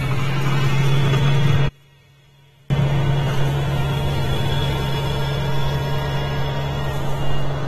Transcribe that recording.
(no speech)